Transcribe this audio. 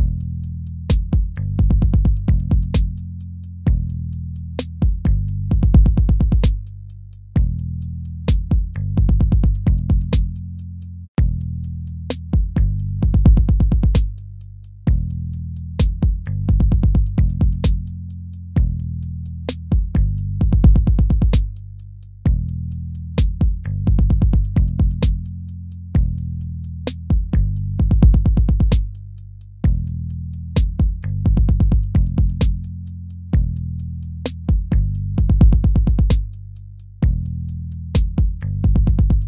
(no speech)